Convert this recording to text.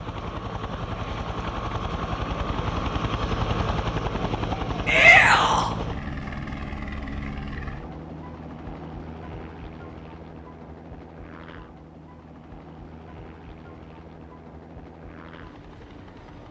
(no speech)